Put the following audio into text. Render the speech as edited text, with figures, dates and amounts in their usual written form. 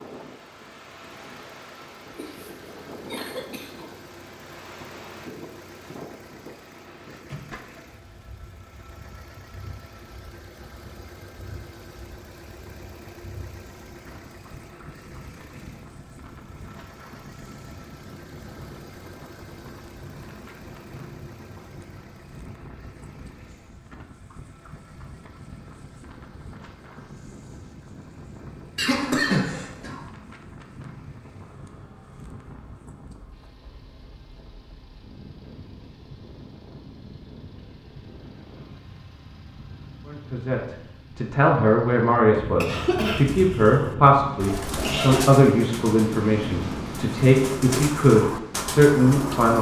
Cosette to tell her where Marius was, to give her, possibly, some other useful information, to take, if he could, certain final